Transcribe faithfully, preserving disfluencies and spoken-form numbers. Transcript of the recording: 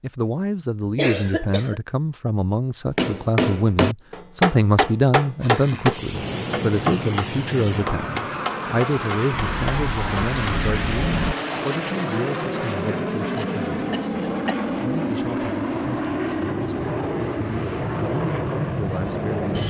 If the wives of the leaders in Japan are to come from among such a class of women, something must be done, and done quickly, for the sake of the future of Japan, either to raise the standards of the men in regard to women, or to change the old system of education for girls. Amid the shopping, the festivals, the amusement, the fancies, the women find their lives very